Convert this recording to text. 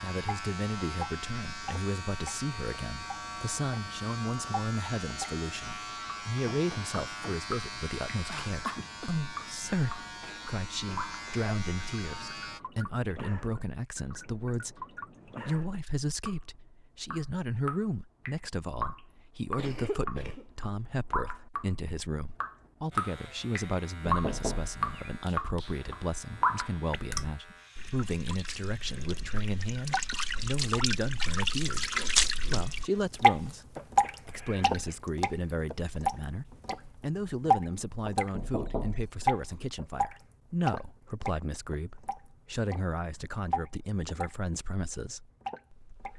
now that his divinity had returned, and he was about to see her again. The sun shone once more in the heavens for Lucian, and he arrayed himself for his visit with the utmost care. "Oh, sir," cried she, drowned in tears, and uttered in broken accents the words, "Your wife has escaped. She is not in her room." Next of all, he ordered the footman, Tom Hepworth, into his room. Altogether, she was about as venomous a specimen of an unappropriated blessing as can well be imagined. Moving in its direction with tray in hand, no Lady Dunfern appeared. "Well, she lets rooms," explained Mrs. Grebe in a very definite manner, "and those who live in them supply their own food and pay for service and kitchen fire." "No," replied Miss Grebe, shutting her eyes to conjure up the image of her friend's premises.